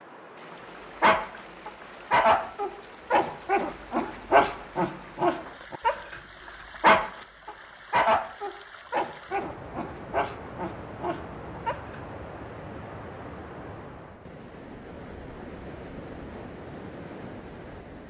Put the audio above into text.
(no speech)